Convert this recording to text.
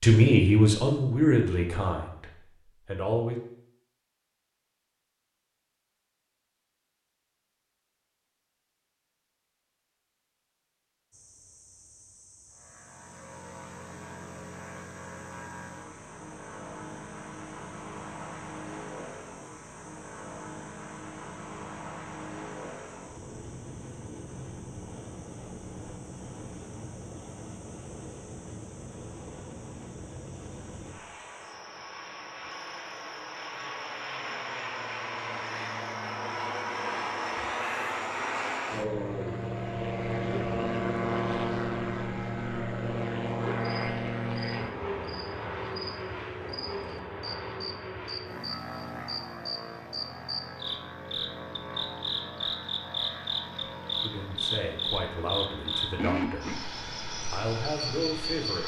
To me he was unweariedly kind, and always say quite loudly to the doctor, "I'll have no favorite."